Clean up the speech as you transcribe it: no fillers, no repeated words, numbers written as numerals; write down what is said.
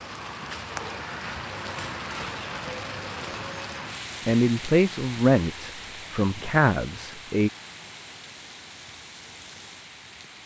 And in place of rent from calves, a